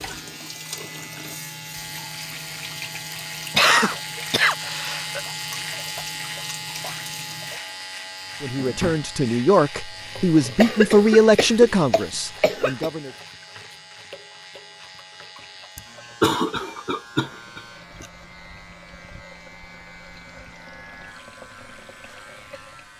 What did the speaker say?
When he returned to New York, he was beaten for re-election to Congress, and Governor...